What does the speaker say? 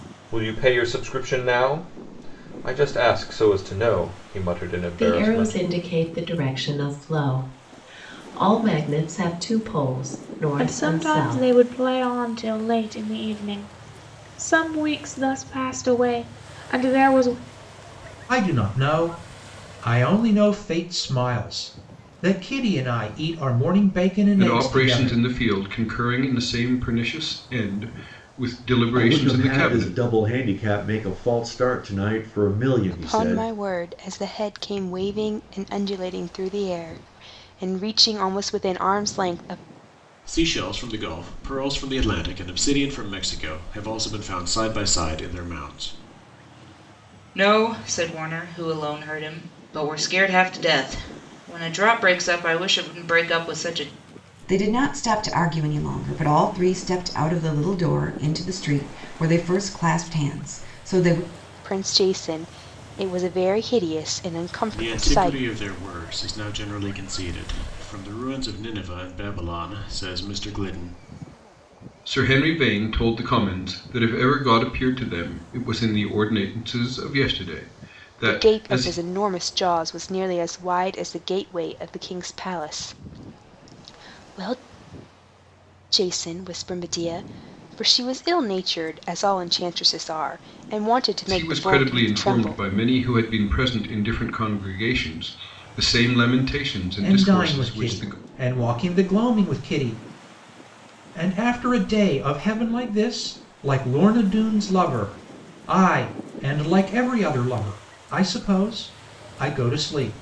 Will you pay your subscription now? I just ask so as to know, he muttered in embarrassment. The arrows indicate the direction of flow. All magnets have 2 poles, north and south. But sometimes they would play on till late in the evening. Some weeks thus passed away, and there was... I do not know. I only know fate smiles. That Kitty and I eat our morning bacon and eggs operations together. In the field concurring in the same pernicious end, with deliberations in the cabinet. His double handicap make a false start tonight for $1 million, he said. Upon my word, as the head came waving and undulating through the air, and reaching almost within arm's length of... Seashells from the Gulf, pearls from the Atlantic, and obsidian from Mexico have also been found side by side in their mounds. No, said Warner, who alone heard him, but we're scared half to death. When a drop breaks up, I wish it wouldn't break up with such a... They did not stop to argue any longer, but all 3 stepped out of the little door into the street, where they first clasped hands. So they... Prince Jason, it was a very hideous and uncomfortable sight. The antiquity of their works is now generally conceded. From the ruins of Nineveh and Babylon, says Mr. Glidden. Sir Henry Vane told the Commons that if ever God appeared to them, it was in the ordinances of yesterday. The gape of his enormous jaws was nearly as wide as the gateway of the king's palace. Well, Jason, whispered Medea, for she was ill-natured, as all enchantresses are, and wanted to make the bold tremble. She was credibly informed by many who had been present in different congregations, the same lamentations and discourses which the... And walking the gloaming with Kitty. And after a day of heaven like this, like Lorna Doone's lover, and like every other lover, I suppose, I go to sleep.